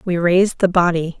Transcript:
We raised the body.